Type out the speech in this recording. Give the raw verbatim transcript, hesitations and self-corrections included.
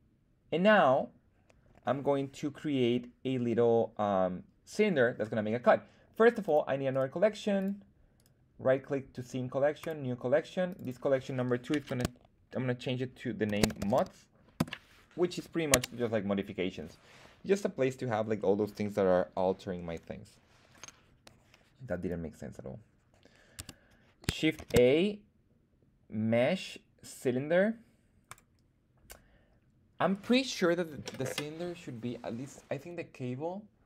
And now I'm going to create a little um, cylinder that's going to make a cut. First of all, I need another collection. Right click to theme collection, new collection. This collection number two is going to, I'm going to change it to the name mods, which is pretty much just like modifications. Just a place to have like all those things that are altering my things. That didn't make sense at all. Shift A, mesh cylinder. I'm pretty sure that the, the cylinder should be at least, I think the cable